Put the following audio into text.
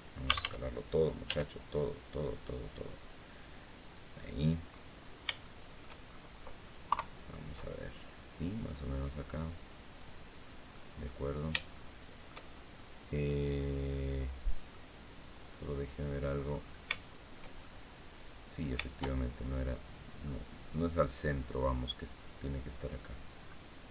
Vamos a escalarlo todo, muchachos, todo. Ahí. Vamos a ver, sí, más o menos acá. De acuerdo. Solo déjenme ver algo. Sí, efectivamente, no es al centro, vamos, que tiene que estar acá.